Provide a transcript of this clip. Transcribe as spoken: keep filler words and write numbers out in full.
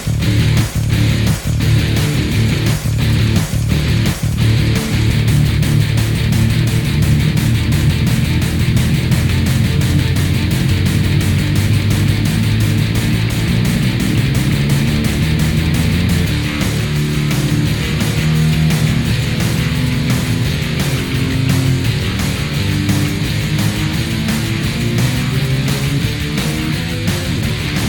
(no speech)